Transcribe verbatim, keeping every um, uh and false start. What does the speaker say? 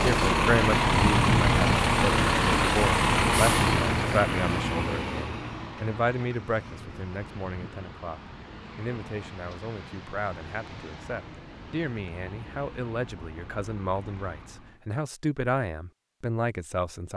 different, very much unique from my past before. Last clapped me on the shoulder again, and invited me to breakfast with him next morning at ten o'clock, an invitation I was only too proud and happy to accept. Dear me, Annie, how illegibly your cousin Malden writes, and how stupid I am. Been like itself since